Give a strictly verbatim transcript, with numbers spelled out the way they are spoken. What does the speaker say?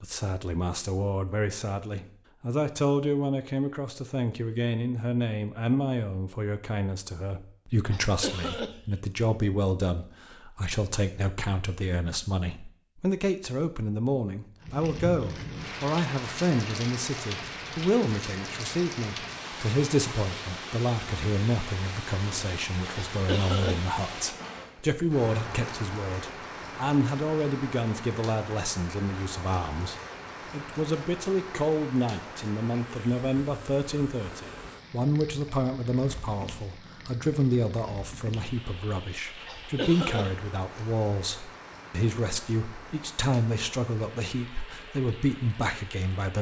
But sadly, Master Ward, very sadly, as I told you when I came across to thank you again in her name and my own for your kindness to her. You can trust me, and if the job be well done, I shall take no count of the earnest money. When the gates are open in the morning, I will go, for I have a friend within the city who will, methinks, receive me." To his disappointment, the lad could hear nothing of the conversation which was going on within the hut. Geoffrey Ward had kept his word, and had already begun to give the lad lessons in the use of arms. It was a bitterly cold night in the month of November thirteen thirty. One which was apparently the most powerful had driven the other off from a heap of rubbish which had been carried without the walls. To his rescue, each time they struggled up the heap, they were beaten back again by the